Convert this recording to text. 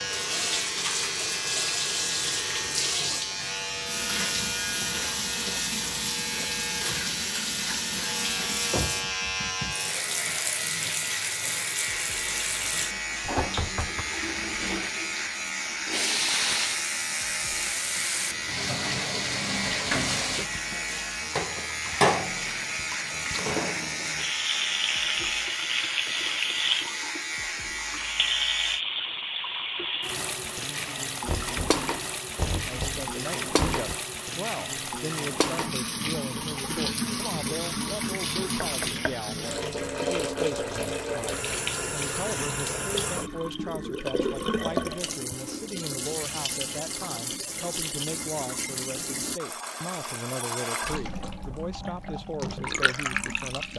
Well, then you would start to drill and turn the fork. Come on, Bill. That old big politics gal. And Culver has cleared that boy's trouser patch like a flight of victory and was sitting in the lower house at that time, helping to make laws for the rest of the state. Mouth of another little creek. The boy stopped his horse as though he was to turn up that.